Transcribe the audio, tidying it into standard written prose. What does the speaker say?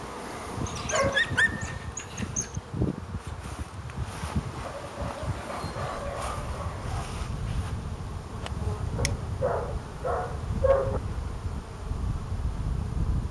(no speech)